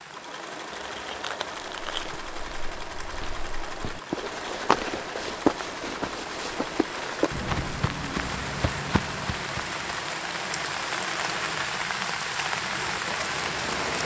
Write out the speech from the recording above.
(no speech)